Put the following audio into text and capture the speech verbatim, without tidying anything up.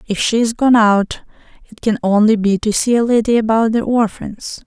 If she's gone out, it can only be to see a lady about the orphans.